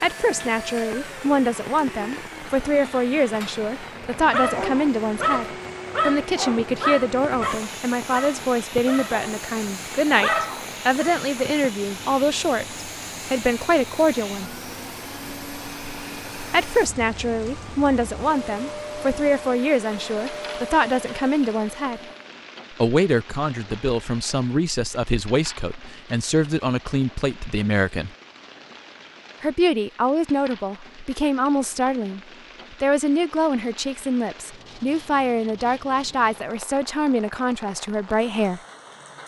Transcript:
At first, naturally, one doesn't want them. For 3 or 4 years, I'm sure, the thought doesn't come into one's head. From the kitchen we could hear the door open, and my father's voice bidding the Breton a kind good night. Evidently the interview, although short, had been quite a cordial one. At first, naturally, one doesn't want them. For 3 or 4 years, I'm sure, the thought doesn't come into one's head. A waiter conjured the bill from some recess of his waistcoat and served it on a clean plate to the American. Her beauty, always notable, became almost startling. There was a new glow in her cheeks and lips, new fire in the dark-lashed eyes that were so charming a contrast to her bright hair.